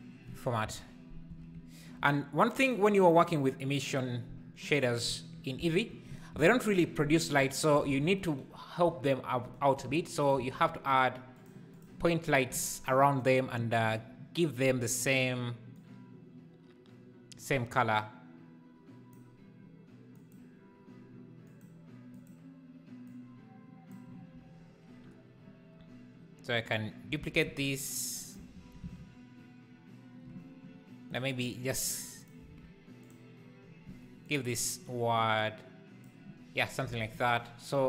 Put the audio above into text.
format. And one thing when you are working with emission shaders in Eevee, they don't really produce light, so you need to help them out a bit. So you have to add point lights around them and give them the same color. So I can duplicate this. Now maybe just give this word, yeah, something like that. So